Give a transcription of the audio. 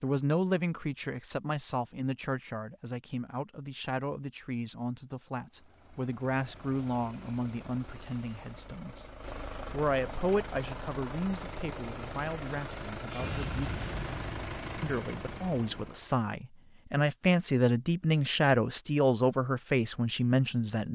There was no living creature except myself in the churchyard as I came out of the shadow of the trees onto the flat, where the grass grew long among the unpretending headstones. Were I a poet, I should cover reams of paper with wild rhapsodies about her beauty, tenderly, but always with a sigh, and I fancy that a deepening shadow steals over her face when she mentions that